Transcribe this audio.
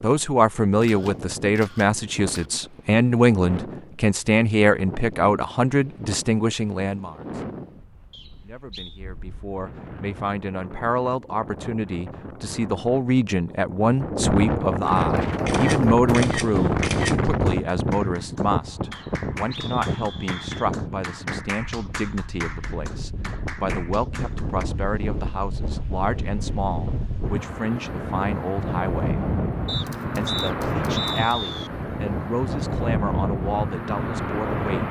Those who are familiar with the state of Massachusetts and New England can stand here and pick out 100 distinguishing landmarks. Never been here before may find an unparalleled opportunity to see the whole region at one sweep of the eye, even motoring through too quickly as motorists must. One cannot help being struck by the substantial dignity of the place, by the well-kept prosperity of the houses, large and small, which fringe the fine old highway, and the bleached alley and Rose's clamor on a wall that doubtless bore the weight